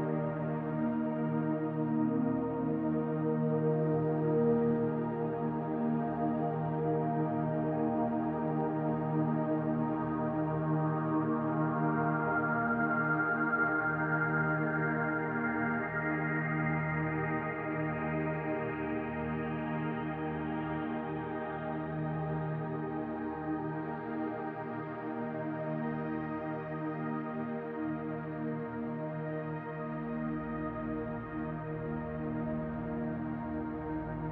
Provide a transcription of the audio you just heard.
(no speech)